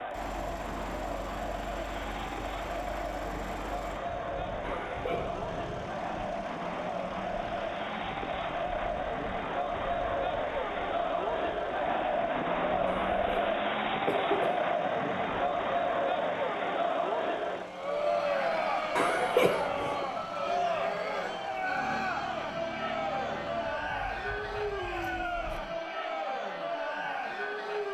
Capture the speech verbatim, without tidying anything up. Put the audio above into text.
(no speech)